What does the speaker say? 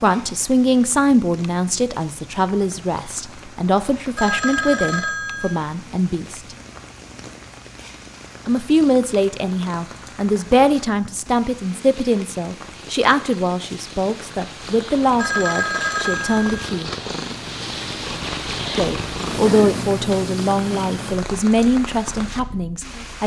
Front, a swinging signboard announced it as the Traveller's Rest and offered refreshment within for man and beast. I'm a few minutes late anyhow, and there's barely time to stamp it and slip it in, so she acted while she spoke that with the last word she had turned the key. Dave, although it foretold a long life full of as many interesting happenings,